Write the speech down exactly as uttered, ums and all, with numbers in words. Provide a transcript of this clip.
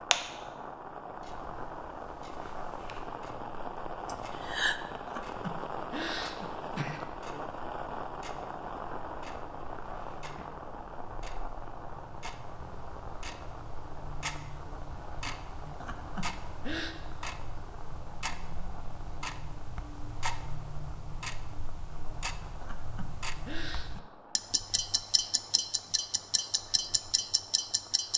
(no speech)